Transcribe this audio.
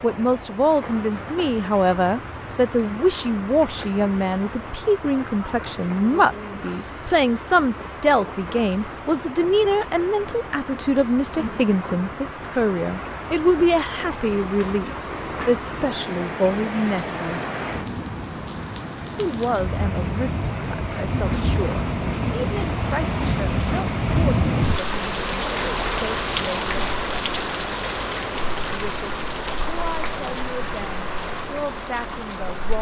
What most of all convinced me, however, that the wishy-washy young man with the pea-green complexion must be playing some stealthy game, was the demeanour and mental attitude of Mr. Higginson, his courier. It would be a happy release, especially for his nephew. He was an aristocrat, I felt sure. Even in Christchurch no poor creature had his father's courtier respect. Richard, do I tell you again, you're backing the wrong